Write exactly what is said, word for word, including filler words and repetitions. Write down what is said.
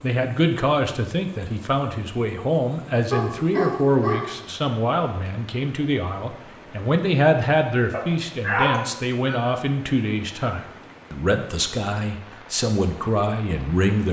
They had good cause to think that he found his way home, as in three or four weeks some wild men came to the isle, and when they had had their feast and dance they went off in two days' time. Rent the sky, some would cry and wring their